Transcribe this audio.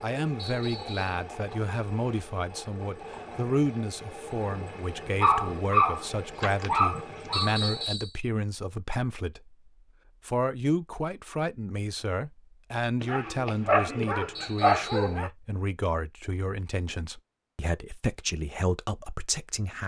I am very glad that you have modified somewhat the rudeness of form which gave to a work of such gravity the manner and appearance of a pamphlet. For you quite frightened me, sir, and your talent was needed to reassure me in regard to your intentions. He had effectually held up a protecting hand